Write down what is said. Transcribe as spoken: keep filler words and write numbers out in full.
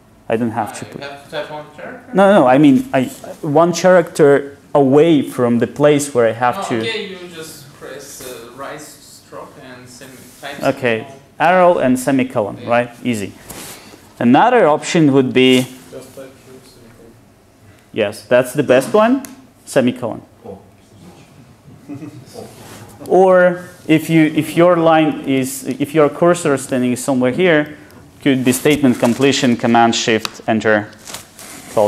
I don't have to put. Have to type one character? No, no. I mean, I one character away from the place where I have oh, to. Okay, you just press uh, right stroke and semicolon. Okay, arrow and semicolon, yeah. Right? Easy. Another option would be. Just type semicolon. Yes, that's the best one. Semicolon. Oh. Or if you if your line is if your cursor standing somewhere here, could be statement completion, command shift enter.